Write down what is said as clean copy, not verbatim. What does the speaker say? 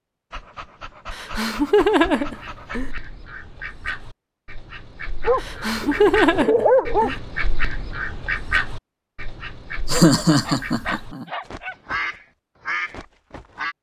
(no speech)